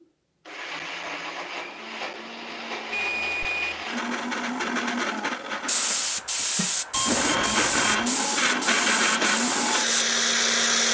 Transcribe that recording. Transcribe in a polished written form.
(no speech)